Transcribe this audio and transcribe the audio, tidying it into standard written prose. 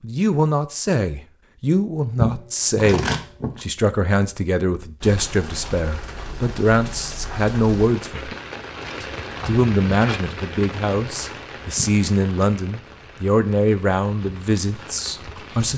You will not say. You will not say. She struck her hands together with a gesture of despair, but Durrance had no words for her. To whom the management of the big house, the season in London, the ordinary round of visits, are